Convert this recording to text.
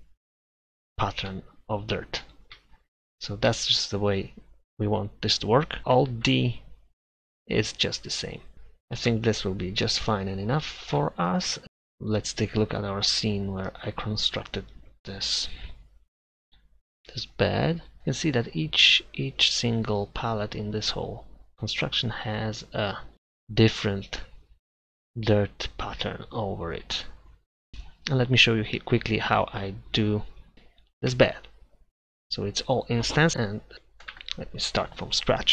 pattern of dirt. So that's just the way we want this to work. Alt D is just the same. I think this will be just fine and enough for us. Let's take a look at our scene where I constructed this bed. You can see that each single pallet in this whole construction has a different dirt pattern over it. And let me show you here quickly how I do this bed. So it's all instance, and let me start from scratch.